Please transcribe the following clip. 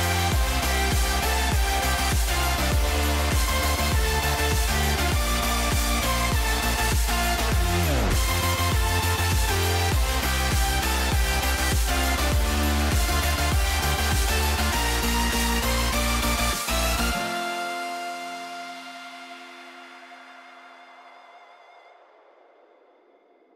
(no speech)